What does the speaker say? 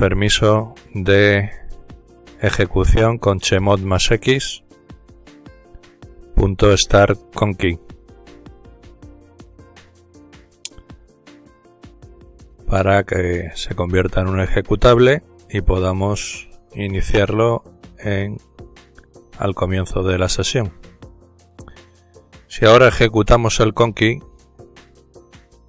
permiso de ejecución con chmod +x .start con key. Para que se convierta en un ejecutable y podamos iniciarlo al comienzo de la sesión. Si ahora ejecutamos el conky,